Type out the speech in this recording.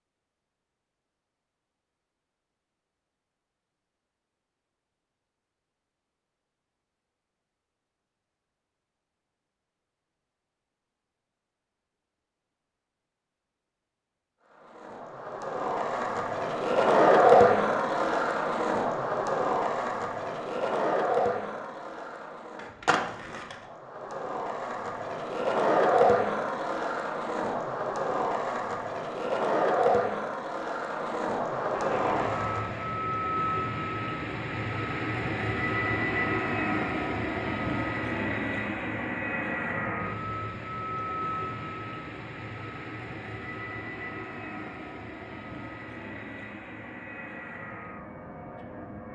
(no speech)